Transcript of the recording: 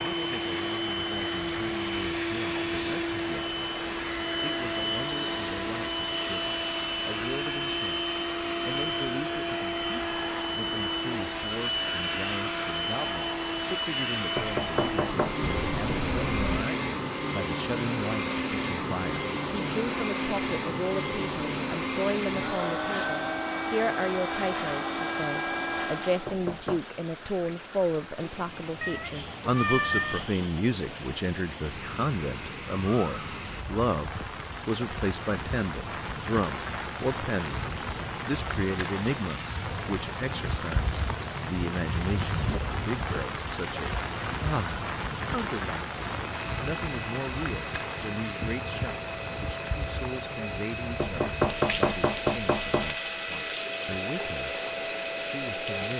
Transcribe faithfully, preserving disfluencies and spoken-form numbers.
Here are your titles, he said, addressing the Duke in a tone full of implacable hatred. On the books of profane music which entered the convent, amour, love, was replaced by tendel, drum, or penny. This created enigmas which exercised the imaginations of big girls, such as, ah, how delightful. Nothing is more real than these great shouts which two souls convey to each other by the exchange of notes. They wake her. She was convinced